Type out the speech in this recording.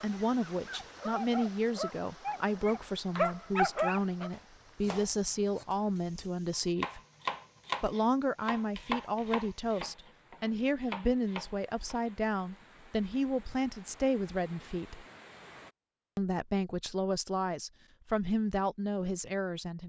and one of which, not many years ago, I broke for someone who was drowning in it. Be this a seal all men to undeceive. But longer I my feet already toast, and here have been in this way upside down, than he will planted stay with reddened feet. On that bank which lowest lies, from him thou'lt know his errors and